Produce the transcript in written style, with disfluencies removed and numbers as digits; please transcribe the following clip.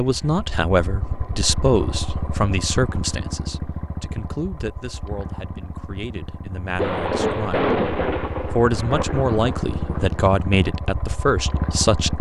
I was not, however, disposed from these circumstances to conclude that this world had been created in the manner I described, for it is much more likely that God made it at the first such